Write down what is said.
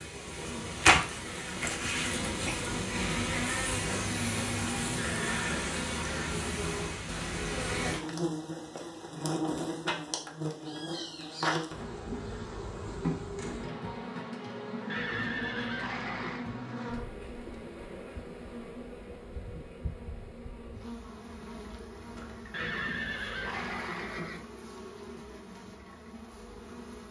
(no speech)